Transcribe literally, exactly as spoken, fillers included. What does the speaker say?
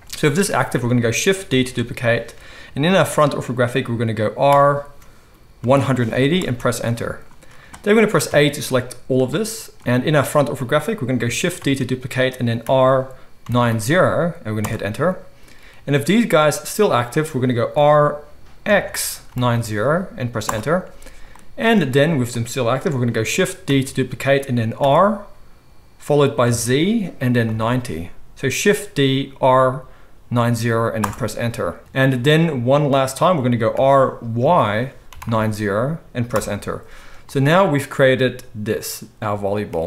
So if this is active, we're going to go Shift D to duplicate. And in our front orthographic, we're going to go R one hundred eighty and press enter. Then we're going to press A to select all of this. And in our front orthographic, we're going to go Shift D to duplicate and then R ninety, and we're going to hit enter. And if these guys are still active, we're going to go R X ninety and press enter. And then with them still active, we're going to go Shift D to duplicate and then R followed by Z and then ninety. So Shift D, R ninety and then press enter. And then one last time, we're going to go R Y ninety and press enter. So now we've created this, our volleyball.